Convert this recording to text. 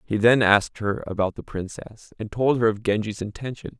He then asked her about the princess and told her of Genji's intention.